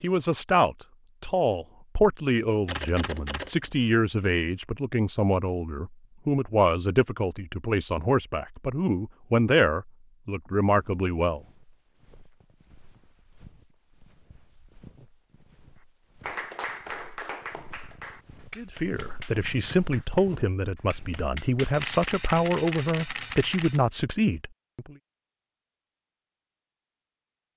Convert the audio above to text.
He was a stout, tall, portly old gentleman, 60 years of age, but looking somewhat older, whom it was a difficulty to place on horseback, but who, when there, looked remarkably well. He did fear that if she simply told him that it must be done, he would have such a power over her that she would not succeed.